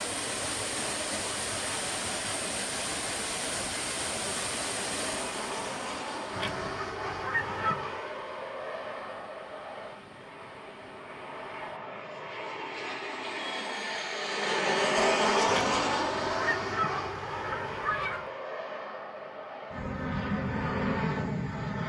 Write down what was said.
(no speech)